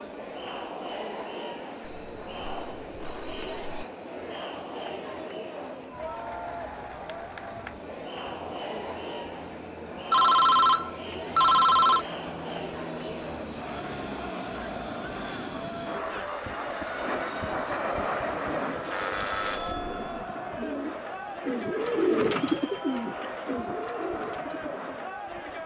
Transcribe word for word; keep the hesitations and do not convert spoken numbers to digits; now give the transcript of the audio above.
(no speech)